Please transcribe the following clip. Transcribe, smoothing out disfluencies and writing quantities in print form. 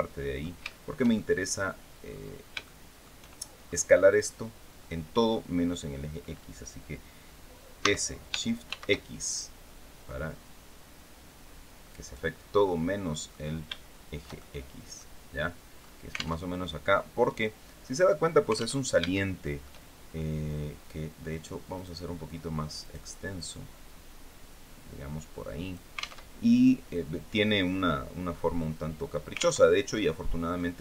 parte de ahí, porque me interesa escalar esto en todo menos en el eje X. Así que S, Shift X, para que se afecte todo menos el eje X, ¿ya? Que es más o menos acá, porque si se da cuenta, pues es un saliente que de hecho vamos a hacer un poquito más extenso, digamos por ahí, y tiene una forma un tanto caprichosa, de hecho, y afortunadamente